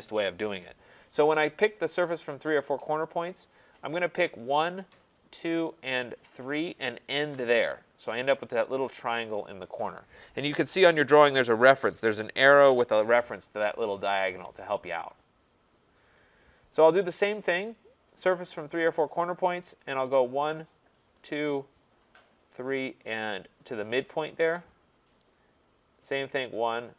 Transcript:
way of doing it. So when I pick the surface from 3 or 4 corner points, I'm going to pick 1, 2, and 3 and end there. So I end up with that little triangle in the corner. And you can see on your drawing there's a reference. There's an arrow with a reference to that little diagonal to help you out. So I'll do the same thing, surface from 3 or 4 corner points, and I'll go 1, 2, 3, and to the midpoint there. Same thing, 1,